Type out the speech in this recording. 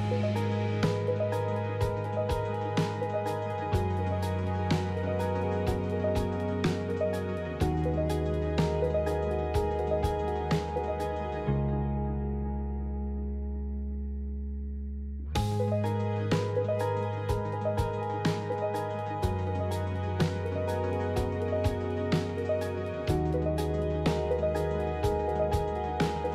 (no speech)